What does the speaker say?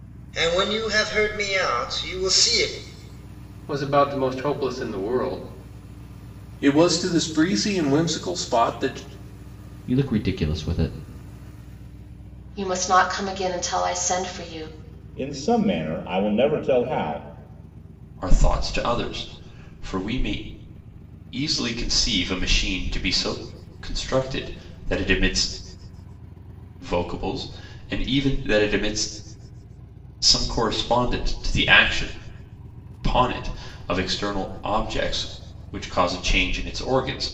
And when you have heard me out, you will see it was about the most hopeless in the world. It was to this breezy and whimsical spot that... You look ridiculous with it. You must not come again until I send for you. In some manner, I will never tell how. Our thoughts to others, for we may easily conceive a machine to be so constructed that it emits vocables, and even that it emits some correspondent to the action upon it of external objects which cause a change in its organs.